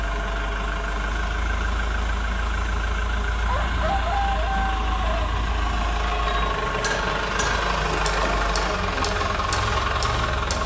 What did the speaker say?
(no speech)